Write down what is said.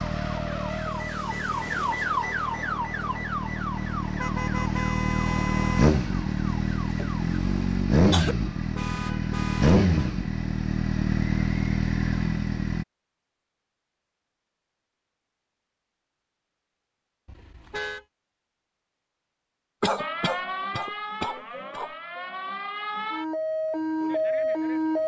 (no speech)